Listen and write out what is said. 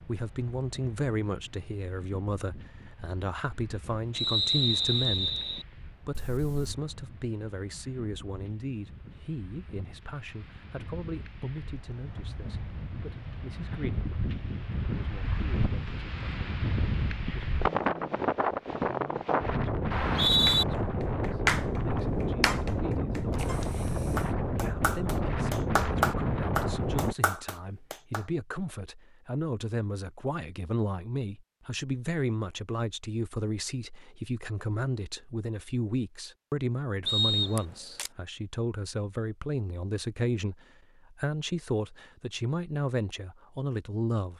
We have been wanting very much to hear of your mother, and are happy to find she continues to mend. But her illness must have been a very serious one indeed. He, in his passion, had probably omitted to notice this, but Mrs. Greenham, who was more cool than time, it'd be a comfort. I know to them as a quiet given like me. I should be very much obliged to you for the receipt if you can command it within a few weeks. Already married for money once, as she told herself very plainly on this occasion, and she thought that she might now venture on a little love.